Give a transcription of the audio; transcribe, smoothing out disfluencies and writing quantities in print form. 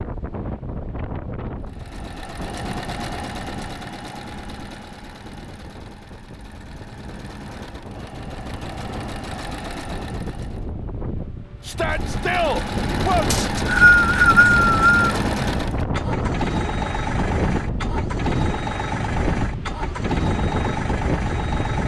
Stand still!